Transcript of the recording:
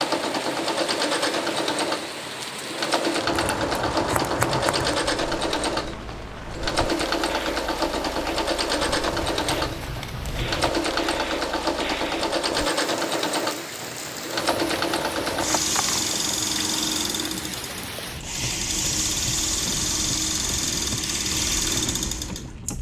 (no speech)